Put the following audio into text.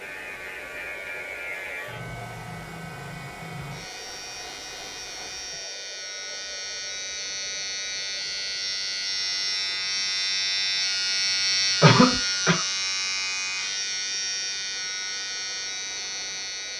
(no speech)